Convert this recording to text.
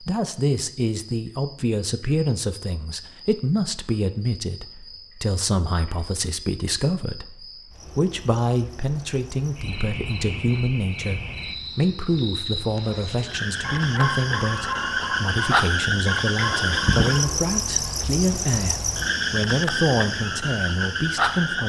Thus this is the obvious appearance of things, it must be admitted, till some hypothesis be discovered, which by penetrating deeper into human nature may prove the former affections to be nothing but modifications of the latter. For in the bright, clear air, where never thorn can tear nor beast can